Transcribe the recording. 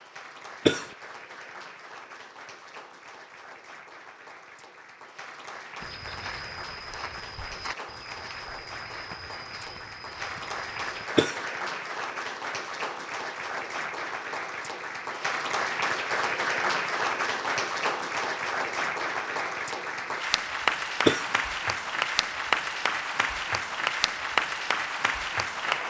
(no speech)